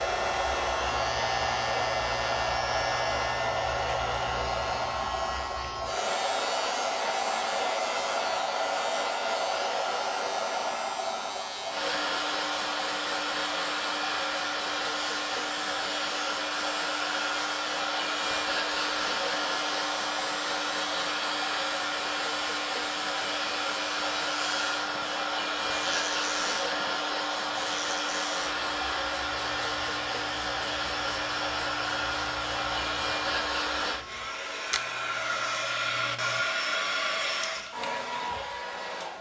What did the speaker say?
(no speech)